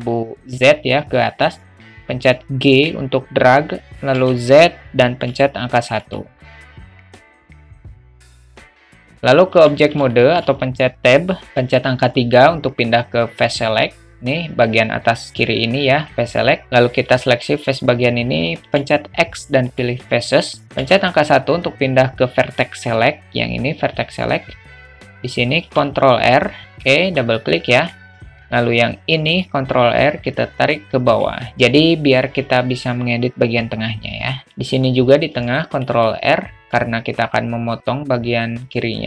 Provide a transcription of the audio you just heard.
Z ya ke atas, pencet G untuk drag, lalu Z dan pencet angka 1. Lalu ke objek mode atau pencet tab, pencet angka 3 untuk pindah ke face select. Nih bagian atas kiri ini ya, face select. Lalu kita seleksi face bagian ini, pencet X dan pilih faces. Pencet angka 1 untuk pindah ke vertex select, yang ini vertex select. Di sini Ctrl R, oke, double klik ya. Lalu yang ini Ctrl R kita tarik ke bawah. Jadi biar kita bisa mengedit bagian tengahnya ya. Di sini juga di tengah Ctrl R karena kita akan memotong bagian kirinya.